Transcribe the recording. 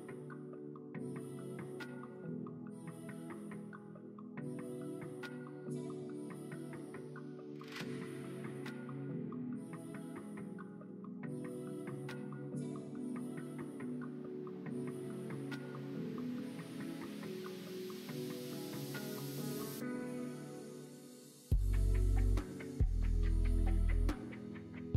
(no speech)